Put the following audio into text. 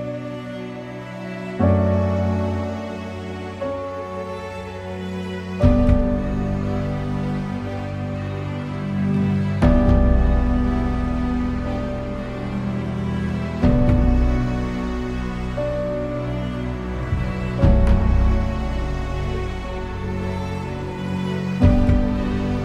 (no speech)